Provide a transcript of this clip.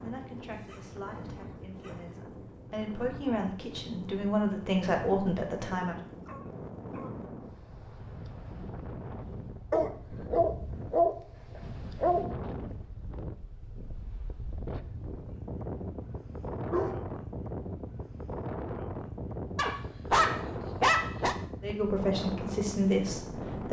Then I contracted a slight attack of influenza, and in poking around the kitchen, doing one of the things I oughtn't at the time, legal profession consists in this.